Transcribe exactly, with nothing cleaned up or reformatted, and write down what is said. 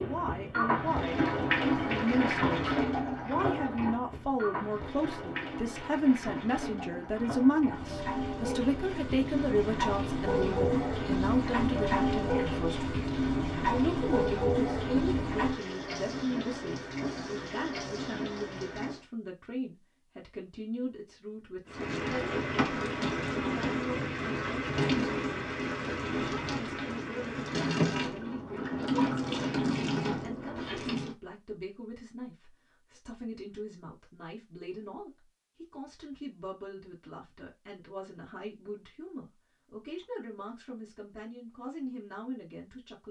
Why, oh why, why have you not followed more closely this heaven-sent messenger that is among us? Mister Wicker had taken the river charts and the river, and now turned to the captain and first mate. The locomotive which is only approaching its destination was that which, having been detached from the train, had continued its route with such Black Tobacco with his knife, stuffing it into his mouth, knife, blade and all. He constantly bubbled with laughter and was in a high good humour, occasional remarks from his companion causing him now and again to chuckle